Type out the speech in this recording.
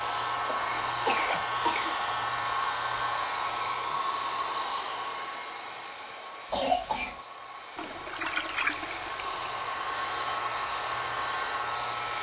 (no speech)